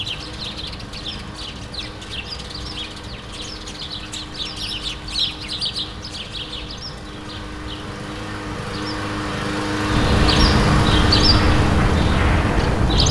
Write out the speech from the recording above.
(no speech)